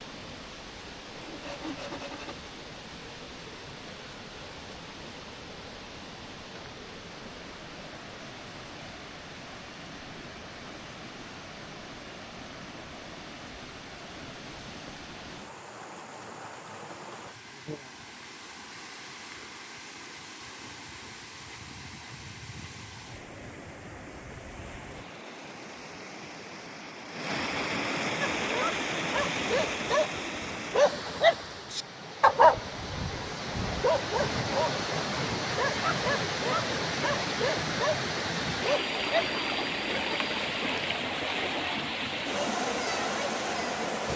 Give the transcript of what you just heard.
(no speech)